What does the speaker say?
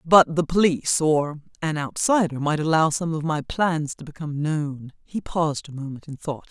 But the police or an outsider might allow some of my plans to become known. He paused a moment in thought.